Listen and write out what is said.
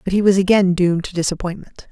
but he was again doomed to disappointment.